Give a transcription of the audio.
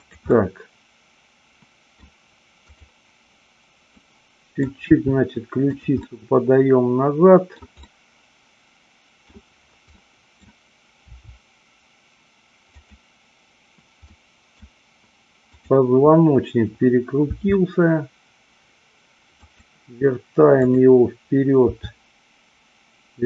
Так. Чуть-чуть, значит, ключицу подаем назад. Позвоночник перекрутился. Вертаем его вперед.